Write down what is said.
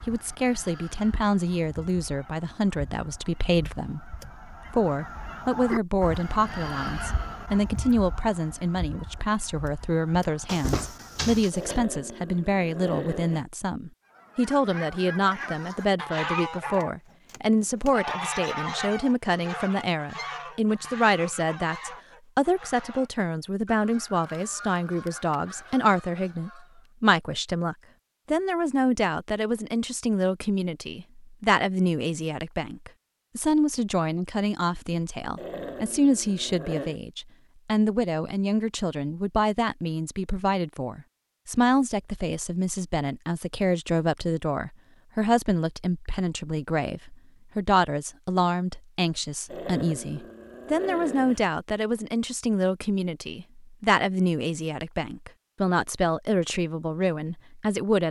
He would scarcely be 10 pounds a year the loser by the 100 that was to be paid for them. For, what with her board and pocket allowance, and the continual presents in money which passed to her through her mother's hands, Lydia's expenses had been very little within that sum. He told him that he had knocked them at the Bedford the week before, and in support of the statement showed him a cutting from the Era, in which the writer said that other acceptable turns were the Bounding Suaves, Steingruber's dogs, and Arthur Hignett. Mike wished him luck. Then there was no doubt that it was an interesting little community, that of the New Asiatic Bank. The son was to join in cutting off the entail, as soon as he should be of age, and the widow and younger children would by that means be provided for. Smiles decked the face of Mrs. Bennet as the carriage drove up to the door. Her husband looked impenetrably grave. Her daughters, alarmed, anxious, uneasy. Then there was no doubt that it was an interesting little community, that of the New Asiatic Bank. Will not spell irretrievable ruin, as it would at